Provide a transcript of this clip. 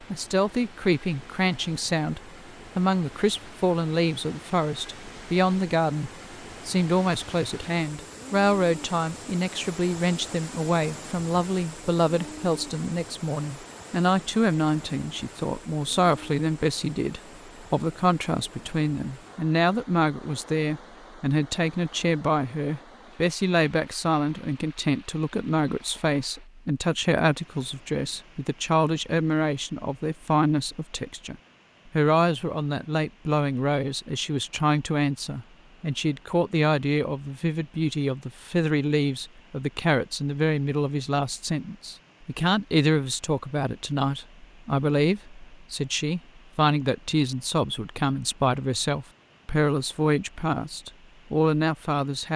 A stealthy, creeping, crunching sound among the crisp fallen leaves of the forest beyond the garden seemed almost close at hand. Railroad time inexorably wrenched them away from lovely, beloved Helston the next morning. And I too am 19, she thought, more sorrowfully than Bessie did, of the contrast between them. And now that Margaret was there and had taken a chair by her, Bessie lay back silent and content to look at Margaret's face and touch her articles of dress with the childish admiration of their fineness of texture. Her eyes were on that late blowing rose as she was trying to answer, and she had caught the idea of the vivid beauty of the feathery leaves of the carrots in the very middle of his last sentence. "We can't either of us talk about it tonight, I believe," said she, finding that tears and sobs would come in spite of herself. Perilous voyage past. All in our Father's house.